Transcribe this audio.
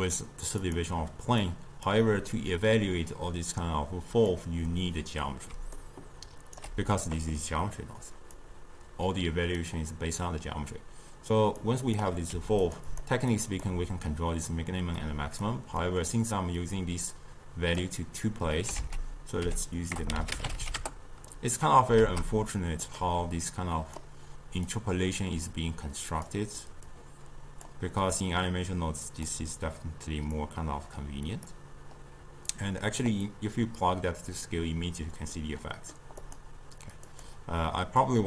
with the third division of plane. However, to evaluate all this kind of fourth, you need the geometry, because this is geometry also. All the evaluation is based on the geometry. So once we have this fourth, technically speaking, we can control this minimum and maximum. However, since I'm using this value to 2 place, so let's use the map range. It's kind of very unfortunate how this kind of interpolation is being constructed, because in animation nodes this is definitely more kind of convenient. And actually, if you plug that to scale immediately, you can see the effect. Okay. I probably